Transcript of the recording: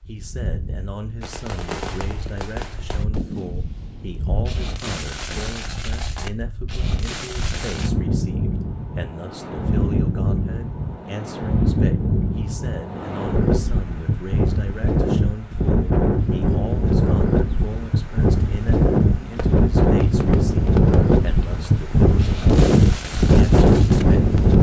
He said, and on his son with rays direct shone full. He all his Father's full express ineffably into his face received, and thus the filial Godhead answering spake. He said, and on his son with rays direct shone full. He all his Godhead full expressed ineffably into his face received, and thus the filial Godhead answering spake.